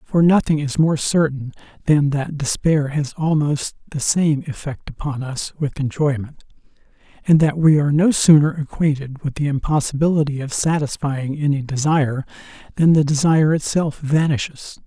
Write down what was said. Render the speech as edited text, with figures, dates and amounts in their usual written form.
For nothing is more certain than that despair has almost the same effect upon us with enjoyment, and that we are no sooner acquainted with the impossibility of satisfying any desire than the desire itself vanishes.